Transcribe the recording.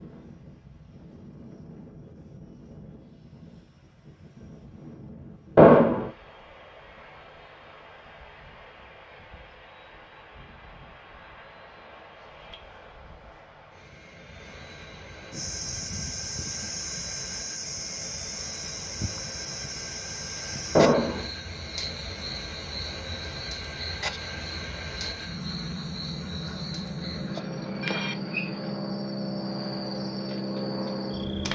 (no speech)